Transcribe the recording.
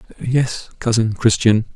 Yes, cousin Christian.